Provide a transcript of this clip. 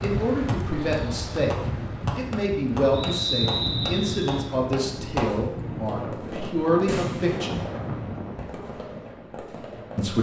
In order to prevent mistake, it may be well to say incidents of this tale are purely a fiction,